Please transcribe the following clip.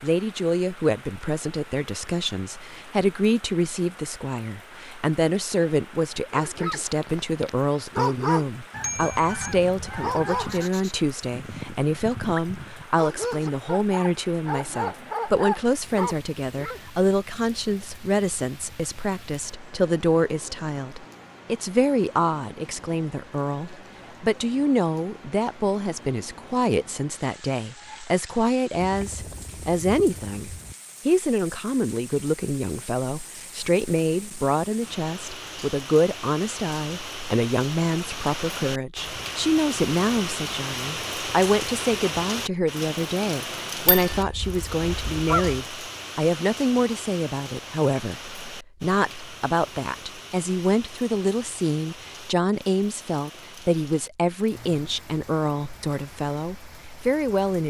Lady Julia, who had been present at their discussions, had agreed to receive the squire, and then a servant was to ask him to step into the Earl's own room. "I'll ask Dale to come over to dinner on Tuesday, and if he'll come, I'll explain the whole matter to him myself." But when close friends are together, a little conscious reticence is practiced till the door is tiled. "It's very odd," exclaimed the Earl, "but do you know, that bull has been as quiet since that day, as quiet as anything. He's an uncommonly good-looking young fellow, straight-made, broad in the chest, with a good, honest eye, and a young man's proper courage." "She knows it now," said Johnny. "I went to say goodbye to her the other day, when I thought she was going to be married. I have nothing more to say about it, however. Not about that." As he went through the little scene, John Eames felt that he was every inch an Earl sort of fellow, very well in